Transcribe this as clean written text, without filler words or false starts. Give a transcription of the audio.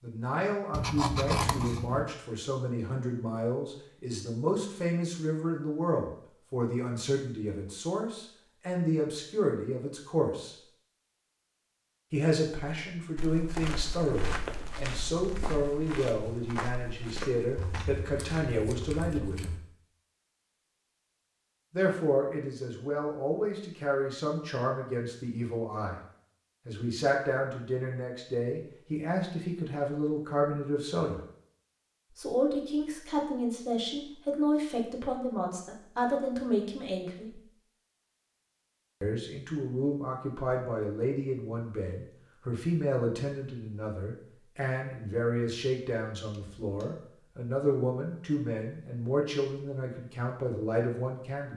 The Nile, on whose banks we have marched for so many 100 miles, is the most famous river in the world for the uncertainty of its source and the obscurity of its course. He has a passion for doing things thoroughly, and so thoroughly well that he managed his theatre that Catania was delighted with him. Therefore, it is as well always to carry some charm against the evil eye. As we sat down to dinner next day, he asked if he could have a little carbonate of soda. So all the king's cutting and slashing had no effect upon the monster, other than to make him angry. Into a room occupied by a lady in one bed, her female attendant in another, and, in various shakedowns on the floor, another woman, 2 men, and more children than I could count by the light of one candle.